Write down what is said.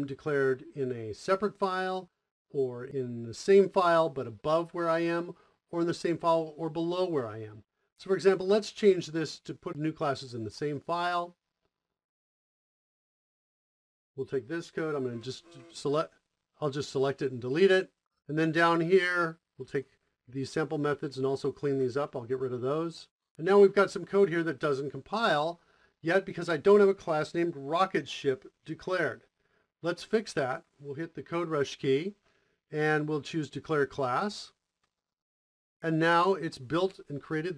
declared in a separate file or in the same file but above where I am, or in the same file or below where I am. So for example, let's change this to put new classes in the same file. We'll take this code. I'm going to just select it and delete it. And then down here, we'll take these sample methods and also clean these up. I'll get rid of those. And now we've got some code here that doesn't compile yet because I don't have a class named rocket ship declared. Let's fix that. We'll hit the CodeRush key and we'll choose declare class. And now it's built and created